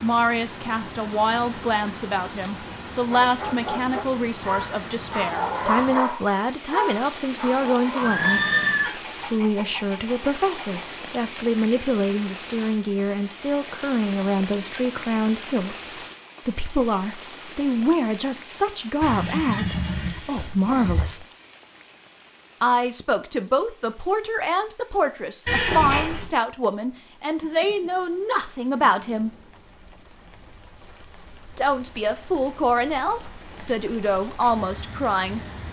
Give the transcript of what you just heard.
Marius cast a wild glance about him, the last mechanical resource of despair. Time enough, lad, time enough, since we are going to land. Louis assured the professor, deftly manipulating the steering gear and still curring around those tree-crowned hills. The people they wear just such garb as... Oh, marvelous. I spoke to both the porter and the portress, a fine, stout woman, and they know nothing about him. Don't be a fool, Coronel, said Udo, almost crying.